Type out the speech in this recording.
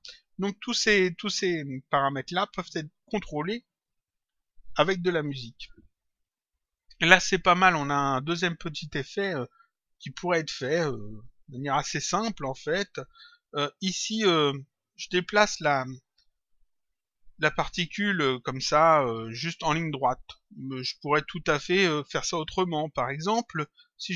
Donc tous ces paramètres-là peuvent être contrôlés avec de la musique. Et là c'est pas mal, on a un deuxième petit effet qui pourrait être fait de manière assez simple en fait. Ici je déplace la particule comme ça, juste en ligne droite. Je pourrais tout à fait faire ça autrement. Par exemple, si